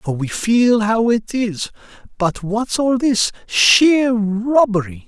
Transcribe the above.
for we feel how it is. But what's all this sheer robbery?